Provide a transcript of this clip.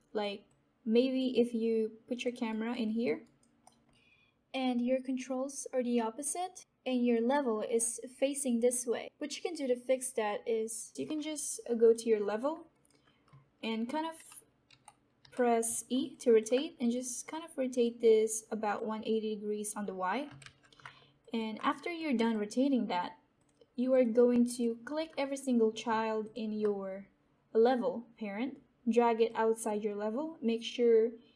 Like maybe if you put your camera in here and your controls are the opposite and your level is facing this way, what you can do to fix that is you can just go to your level and kind of press E to rotate and just kind of rotate this about 180 degrees on the Y. And after you're done rotating that, you are going to click every single child in your level parent, drag it outside your level, make sure